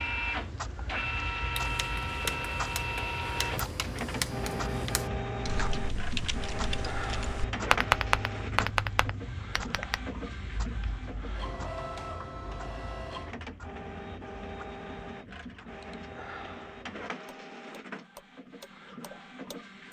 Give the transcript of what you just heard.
(no speech)